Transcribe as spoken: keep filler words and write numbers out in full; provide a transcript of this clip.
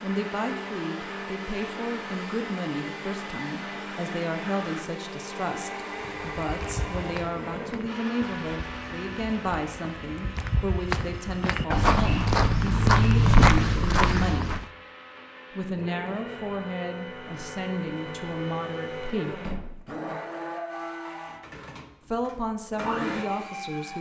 When they buy food, they pay for it in good money the first time, as they are held in such distrust. But when they are about to leave a neighborhood, they again buy something for which they tender false money, concealing the truth in good money. With a narrow forehead ascending to a moderate peak, fell upon several of the officers who